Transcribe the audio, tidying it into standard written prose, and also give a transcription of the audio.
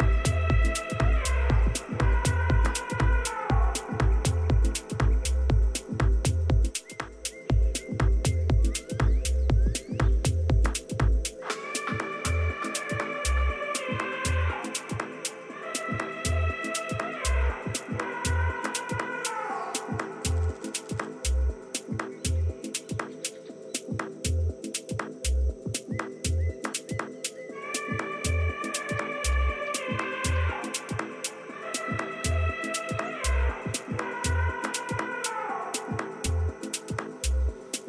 (no speech)